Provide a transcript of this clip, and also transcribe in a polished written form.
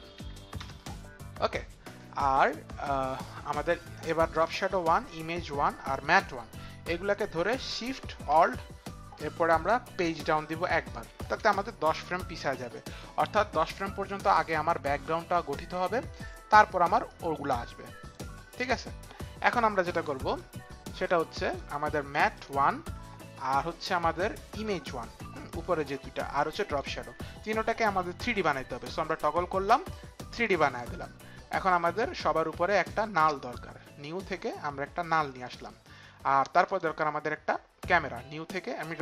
ওকে, আর আমাদের এবার drop shadow 1, image 1 আর mat 1 এগুলাকে ধরে শিফট অল্ট এরপরে আমরা পেজ ডাউন দিব একবার, তাতে আমাদের 10 ফ্রেম পিছিয়ে যাবে। অর্থাৎ 10 ফ্রেম পর্যন্ত আগে আমার ব্যাকগ্রাউন্ডটা গঠিত হবে, তারপর আমার ওগুলো আসবে। ঠিক আছে, এখন আমরা যেটা করব সেটা হচ্ছে আমাদের ম্যাট 1 আর হচ্ছে আমাদের ইমেজ 1 উপরে যে দুইটা আর হচ্ছে ড্রপ শ্যাডো, তিনটাকে আমাদের 3D বানাইতে হবে। সো আমরা টগল করলাম, 3D বানায় দিলাম। এখন আমাদের সবার উপরে একটা নাল দরকার, নিউ থেকে আমরা একটা নাল নিয়ে আসলাম। আর তারপর দরকার আমাদের একটা ক্যামেরা, নিউ থেকে আমি